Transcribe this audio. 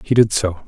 He did so.